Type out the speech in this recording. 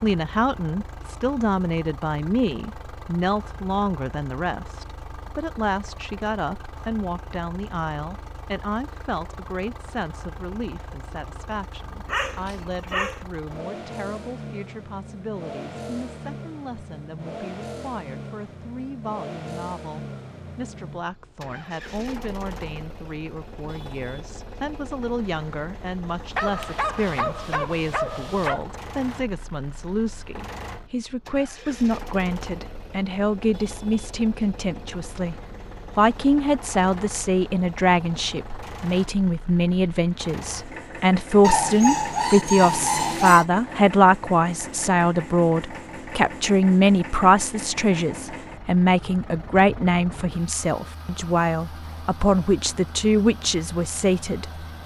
Lena Houghton, still dominated by me, knelt longer than the rest, but at last she got up and walked down the aisle, and I felt a great sense of relief and satisfaction. I led her through more terrible future possibilities in the second lesson than would be required for a 3-volume novel. Mr. Blackthorne had only been ordained 3 or 4 years, and was a little younger and much less experienced in the ways of the world than Sigismund Zaluski. His request was not granted, and Helge dismissed him contemptuously. Viking had sailed the sea in a dragon ship, meeting with many adventures, and Thorsten, Frithjof's father, had likewise sailed abroad, capturing many priceless treasures and making a great name for himself, a whale, upon which the 2 witches were seated,